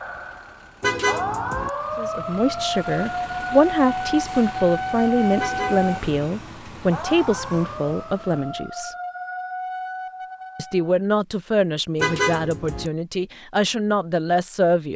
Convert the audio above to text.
of moist sugar, 1/2 teaspoonful of finely minced lemon peel, 1 tablespoonful of lemon juice. If it were not to furnish me with that opportunity, I should not the less serve you.